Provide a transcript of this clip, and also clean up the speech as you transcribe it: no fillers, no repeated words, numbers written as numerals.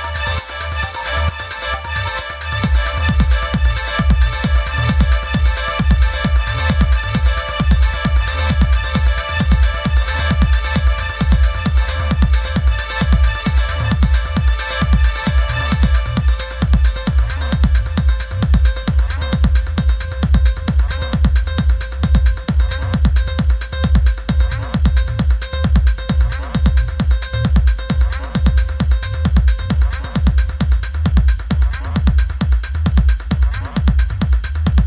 (no speech)